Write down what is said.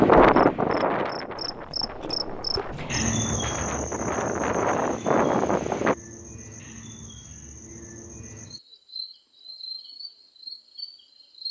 (no speech)